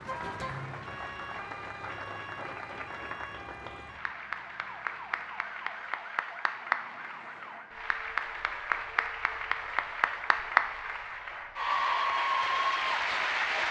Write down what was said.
(no speech)